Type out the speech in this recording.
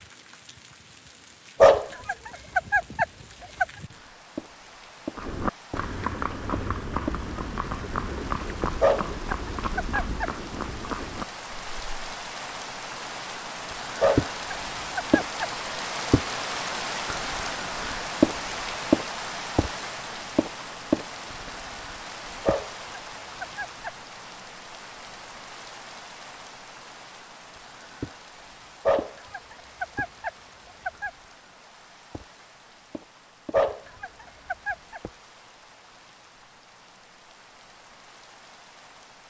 (no speech)